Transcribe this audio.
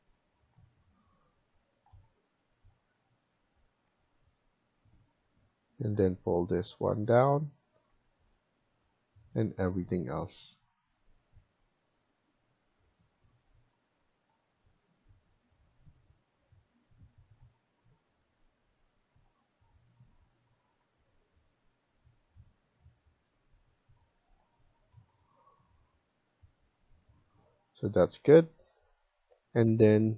And then pull this one down, and everything else. So that's good. And then